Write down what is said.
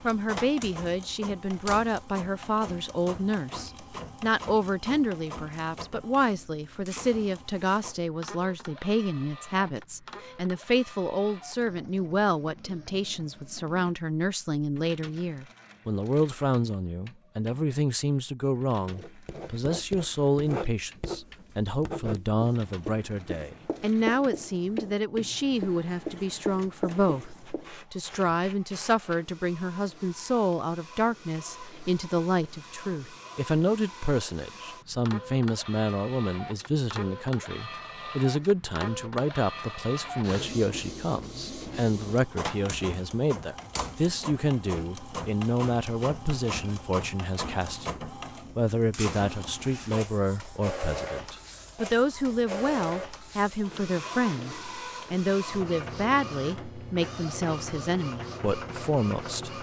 From her babyhood, she had been brought up by her father's old nurse. Not over-tenderly, perhaps, but wisely, for the city of Tagaste was largely pagan in its habits, and the faithful old servant knew well what temptations would surround her nursling in later years. When the world frowns on you, and everything seems to go wrong, possess your soul in patience, and hope for the dawn of a brighter day. And now it seemed that it was she who would have to be strong for both, to strive and to suffer to bring her husband's soul out of darkness into the light of truth. If a noted personage, some famous man or woman, is visiting the country, it is a good time to write up the place from which he or she comes, and the record he or she has made there. This you can do in no matter what position fortune has cast you, whether it be that of street laborer or president. But those who live well have him for their friend, and those who live badly make themselves his enemy. But foremost,